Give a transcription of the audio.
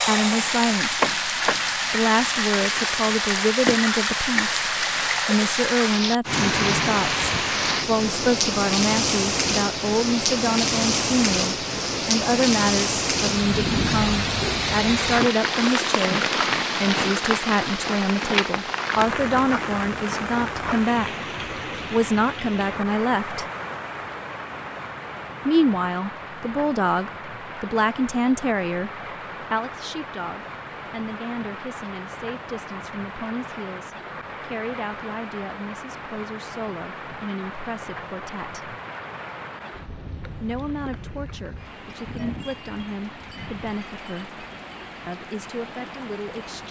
Adam was silent. The last words had called up a vivid image of the past, and Mr. Irwine left him to his thoughts, while he spoke to Bartle Massey about old Mr. Doniphan's funeral and other matters of an indifferent kind. Adam started up from his chair and seized his hat and tray on the table. "Arthur Donnithorne is not come back, was not come back when I left." Meanwhile the bulldog, the black and tan terrier, Alec's sheepdog, and the gander hissing at a safe distance from the pony's heels, carried out the idea of Mrs. Poyser's solo in an impressive quartet. No amount of torture that you could inflict on him could benefit her. Is to effect a little exchange